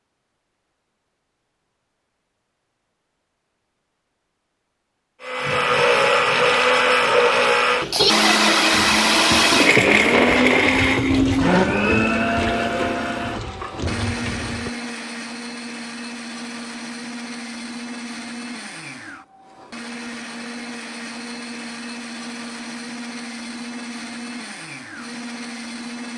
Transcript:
(no speech)